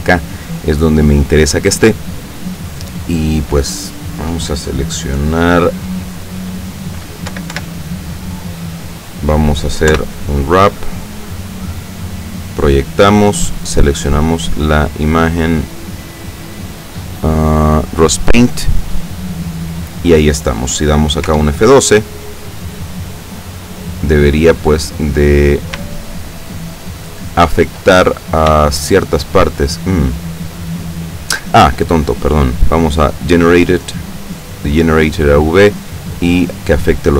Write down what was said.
Acá es donde me interesa que esté. Y pues vamos a seleccionar, vamos a hacer un wrap, proyectamos, seleccionamos la imagen Rust Paint y ahí estamos. Si damos acá un F12 debería pues de afectar a ciertas partes. Qué tonto, perdón. Vamos a Generate AV y que afecte los